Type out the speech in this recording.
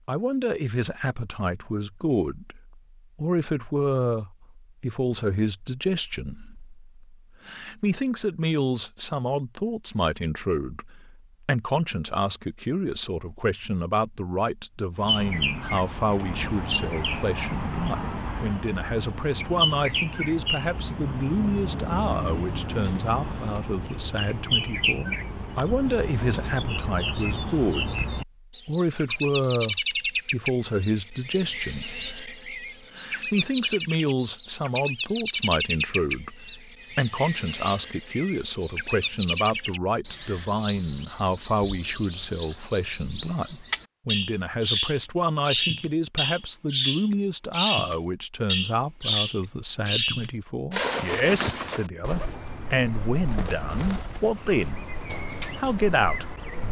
I wonder if his appetite was good, or if also his digestion. Methinks at meals some odd thoughts might intrude, And conscience ask a curious sort of question About the right divine, how far we should sell flesh and blood. When dinner has oppressed one, I think it is perhaps the gloomiest hour Which turns up out of the sad 24. I wonder if his appetite was good, or if also his digestion. Methinks at meals some odd thoughts might intrude, And conscience ask a curious sort of question About the right divine, how far we should sell flesh and blood. When dinner has oppressed one, I think it is perhaps the gloomiest hour Which turns up out of the sad 24. "Yes," said the other. "And when done, what then? How get out?"